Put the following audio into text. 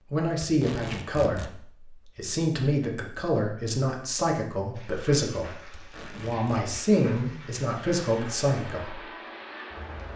When I see a patch of color, it seemed to me that the color is not psychical, but physical, while my seeing is not physical, but psychical.